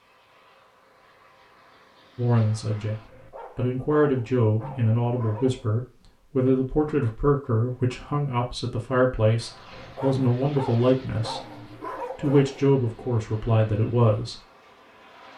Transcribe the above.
More on the subject, but inquired of Job in an audible whisper whether the portrait of Perker, which hung opposite the fireplace, wasn't a wonderful likeness, to which Job of course replied that it was.